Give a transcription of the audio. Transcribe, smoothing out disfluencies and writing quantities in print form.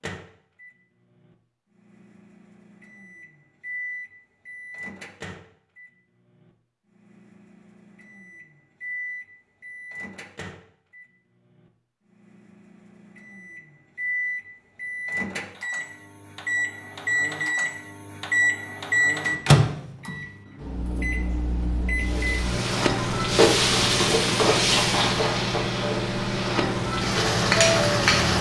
(no speech)